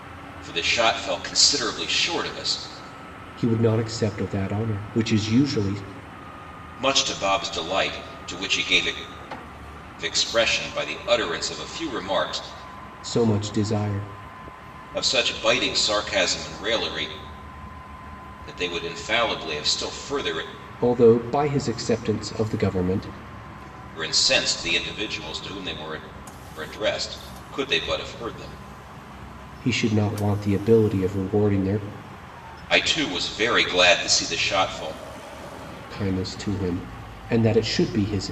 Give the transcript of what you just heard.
for the shot fell considerably short of us. He would not accept of that honor, which is usually... Much to Bob's delight, to which he gave expression by the utterance of a few remarks so much desired, of such biting sarcasm and raillery, that they would infallibly have still further... Although, by his acceptance of the government... or incensed the individuals to whom they were addressed, could they but have heard them. He should not want the ability of rewarding their... I too was very glad to see the shot fall. Kindness to him, and that it should be his